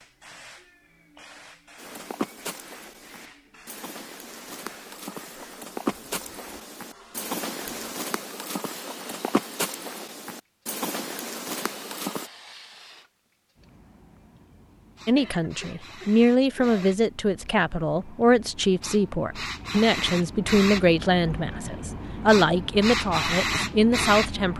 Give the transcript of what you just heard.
Any country, merely from a visit to its capital or its chief seaport, connections between the great land masses, alike in the tropics, in the south temperate